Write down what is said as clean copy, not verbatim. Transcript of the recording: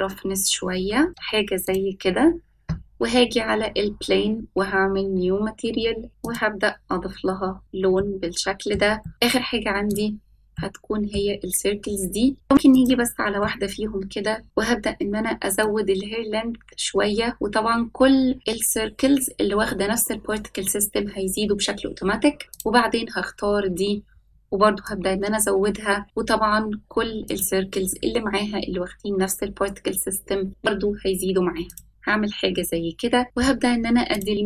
رفنس شوية حاجة زي كده، وهاجي على البلين وهعمل نيو ماتيريال وهبدأ أضيف لها لون بالشكل ده. آخر حاجة عندي هتكون هي السيركلز دي. ممكن نيجي بس على واحدة فيهم كده وهبدأ ان انا ازود الهير لينث شوية، وطبعا كل السيركلز اللي واخدة نفس البارتيكل سيستم هيزيدوا بشكل اوتوماتيك. وبعدين هختار دي وبرضه هبدأ ان انا ازودها، وطبعا كل السيركلز اللي معاها اللي واخدين نفس البارتيكل سيستم برضه هيزيدوا معاها. هعمل حاجة زي كده وهبدأ ان انا ادي